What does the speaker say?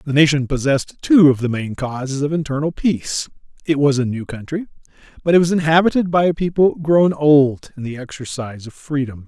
The nation possessed two of the main causes of internal peace. It was a new country, but it was inhabited by a people grown old in the exercise of freedom.